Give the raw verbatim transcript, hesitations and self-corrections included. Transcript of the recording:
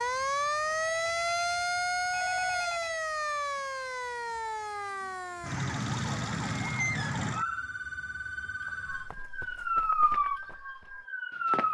(no speech)